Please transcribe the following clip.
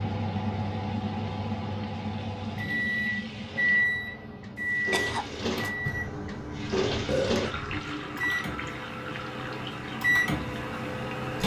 (no speech)